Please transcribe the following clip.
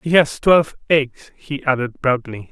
He has 12 eggs, he added proudly.